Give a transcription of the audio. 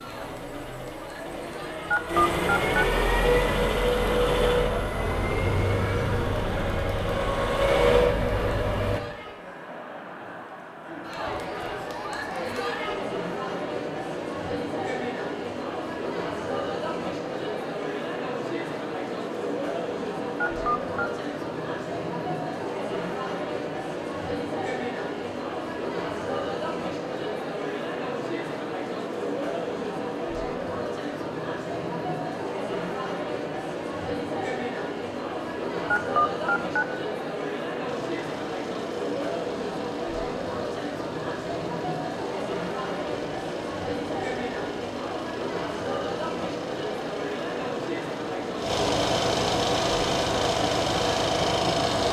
(no speech)